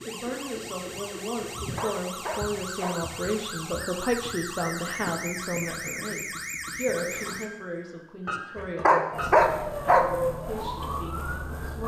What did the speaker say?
To burn yourself only once before your same operation, but for pipe she is found to have and so met her rate. Here, contemporaries of Queen Victoria are patient